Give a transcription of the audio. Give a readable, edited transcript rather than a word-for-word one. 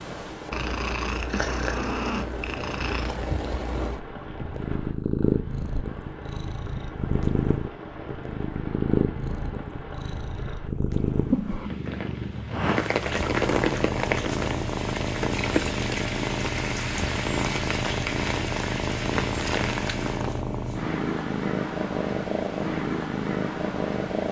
(no speech)